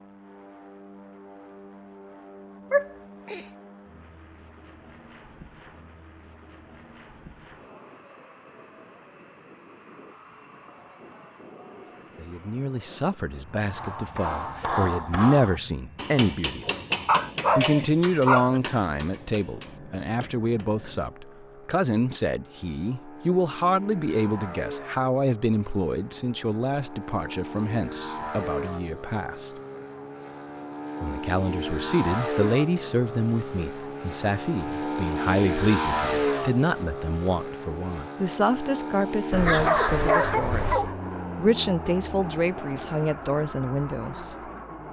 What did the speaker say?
But he had nearly suffered his basket to fall, for he had never seen any beauty. We continued a long time at table, and after we had both supped, "Cousin," said he, "you will hardly be able to guess how I have been employed since your last departure from hence, about a year past." When the calenders were seated, the lady served them with meat, and Safie, being highly pleased with them, did not let them want for wine. The softest carpets and rugs covered the floors. Rich and tasteful draperies hung at doors and windows.